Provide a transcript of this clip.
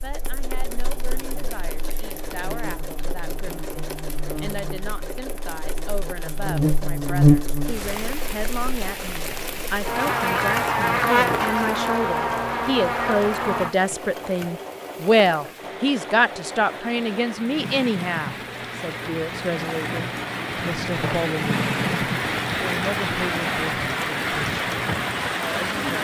But I had no burning desire to eat sour apples without grimacing, and I did not sympathize over and above with my brother. He ran headlong at me. I felt him grasp my hand and my shoulder. He had closed with a desperate thing. "Well, he's got to stop praying against me anyhow," said Felix resolutely. "Let's just follow me.